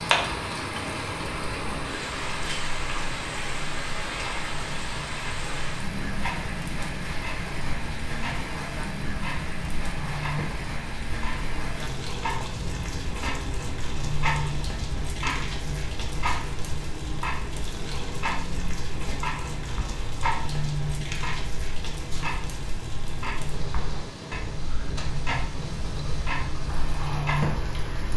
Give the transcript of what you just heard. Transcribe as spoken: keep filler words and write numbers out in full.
(no speech)